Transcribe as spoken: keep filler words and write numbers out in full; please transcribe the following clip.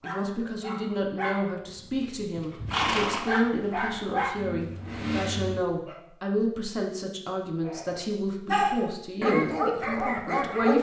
It was because you did not know how to speak to him. He exclaimed in a passion of fury. I shall know. I will present such arguments that he will be forced to yield. But were you